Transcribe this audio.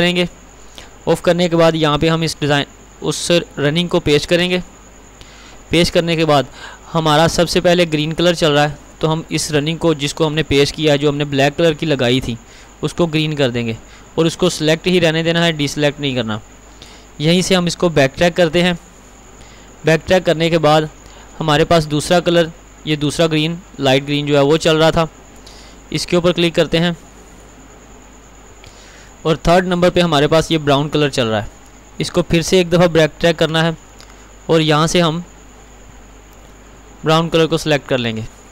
करेंगे। ऑफ़ करने के बाद यहाँ पे हम इस डिज़ाइन उस रनिंग को पेस्ट करेंगे। पेस्ट करने के बाद हमारा सबसे पहले ग्रीन कलर चल रहा है, तो हम इस रनिंग को जिसको हमने पेस्ट किया है, जो हमने ब्लैक कलर की लगाई थी, उसको ग्रीन कर देंगे और उसको सिलेक्ट ही रहने देना है, डिसलेक्ट नहीं करना। यहीं से हम इसको बैक ट्रैक करते हैं। बैक ट्रैक करने के बाद हमारे पास दूसरा कलर, ये दूसरा ग्रीन, लाइट ग्रीन जो है वो चल रहा था, इसके ऊपर क्लिक करते हैं और थर्ड नंबर पे हमारे पास ये ब्राउन कलर चल रहा है। इसको फिर से एक दफ़ा बैक ट्रैक करना है और यहाँ से हम ब्राउन कलर को सिलेक्ट कर लेंगे।